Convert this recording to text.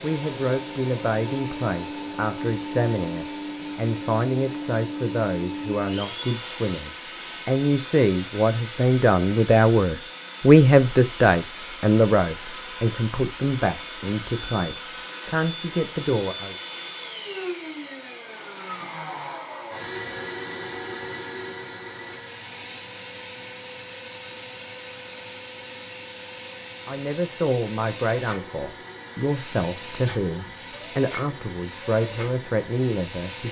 We had roped in a bathing place after examining it and finding it safe for those who are not good swimmers. And you see what has been done with our work. We have the stakes and the rope and can put them back into place. Can't you get the door open? I never saw my great-uncle, yourself to whom, and afterwards wrote her a threatening letter to